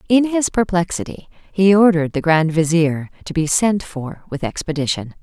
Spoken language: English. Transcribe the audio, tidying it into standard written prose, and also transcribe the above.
In his perplexity, he ordered the Grand Vizier to be sent for with expedition.